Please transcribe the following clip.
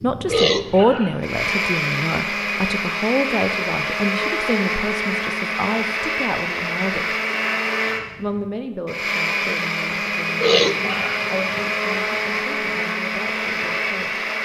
Not just an ordinary letter, do you know? I took a whole day to write it, and you should have seen the postmistress's eyes stick out when I mailed it. Among the many bullet points